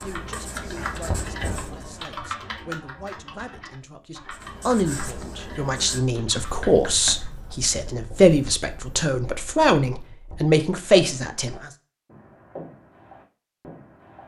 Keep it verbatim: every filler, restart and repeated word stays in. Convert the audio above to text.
You just as slaves when the White Rabbit interrupted. Uninformed, Your Majesty means, of course, he said in a very respectful tone, but frowning and making faces at him as